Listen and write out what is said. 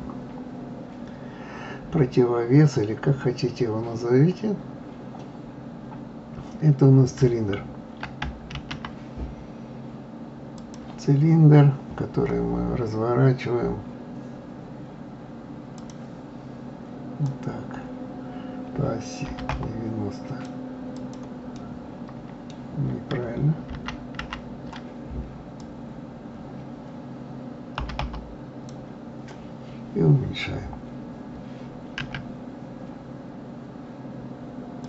противовес, или как хотите его назовите. Это у нас цилиндр. Цилиндр, который мы разворачиваем. Вот так. По оси 90. Неправильно. И уменьшаем.